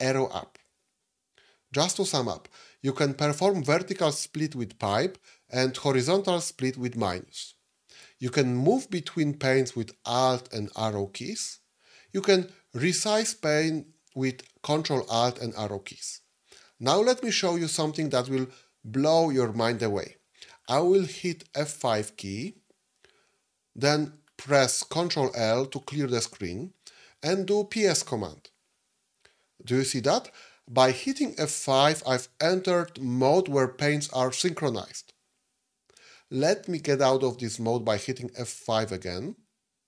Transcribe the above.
arrow up. Just to sum up, you can perform vertical split with pipe and horizontal split with minus. You can move between panes with Alt and arrow keys. You can resize pane with Ctrl Alt and arrow keys. Now let me show you something that will blow your mind away. I will hit F5 key, then press Ctrl L to clear the screen and do PS command. Do you see that? By hitting F5, I've entered mode where panes are synchronized. Let me get out of this mode by hitting F5 again.